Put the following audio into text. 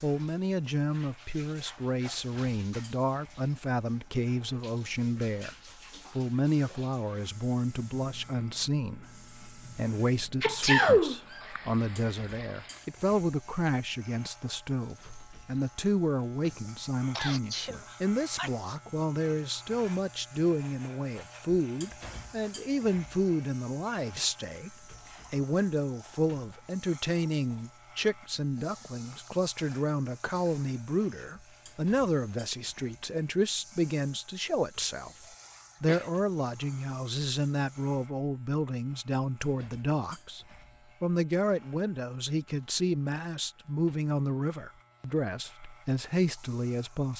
Oh, many a gem of purest grace serene The dark, unfathomed caves of ocean bear; Full many a flower is born to blush unseen, And waste its sweetness on the desert air. It fell with a crash against the stove, and the two were awakened simultaneously. In this block, while there is still much doing in the way of food, and even food in the live state, a window full of entertaining chicks and ducklings clustered round a colony brooder, another of Vesey Street's interests begins to show itself. There are lodging houses in that row of old buildings down toward the docks. From the garret windows he could see masts moving on the river, dressed as hastily as possible.